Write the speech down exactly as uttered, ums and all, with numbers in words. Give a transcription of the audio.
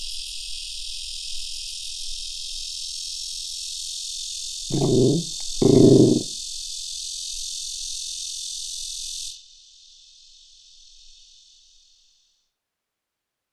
(no speech)